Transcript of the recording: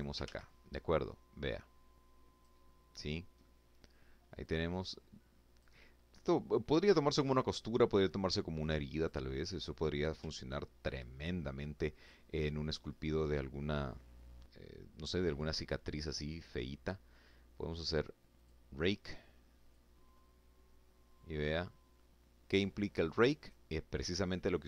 tenemos acá, ¿de acuerdo? Vea, ¿sí? Ahí tenemos. Esto podría tomarse como una costura, podría tomarse como una herida, tal vez. Eso podría funcionar tremendamente en un esculpido de alguna, no sé, de alguna cicatriz así feíta. Podemos hacer rake. Y vea, ¿qué implica el rake? Es precisamente lo que